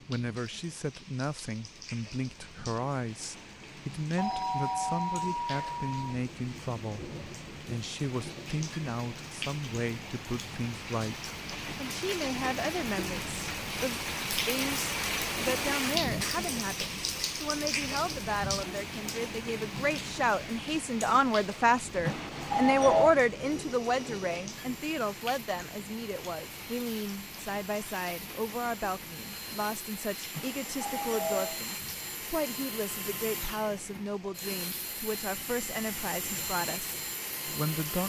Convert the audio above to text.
Whenever she said nothing and blinked her eyes, it meant that somebody had been making trouble, and she was thinking out some way to put things right. And she may have other memories of things that down there haven't happened. So when they beheld the battle of their kindred, they gave a great shout and hastened onward the faster. And they were ordered into the wedge array, and Theodulf led them as meet it was. We lean, side by side, over our balcony, lost in such egotistical absorption, quite heedless of the great palace of noble dreams to which our first enterprise has brought us. When the dawn